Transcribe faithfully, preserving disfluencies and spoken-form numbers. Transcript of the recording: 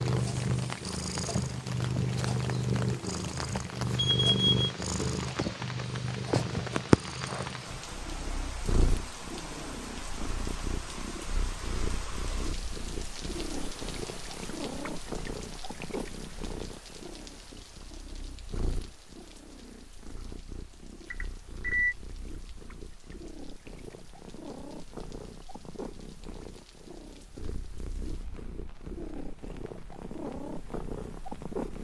(no speech)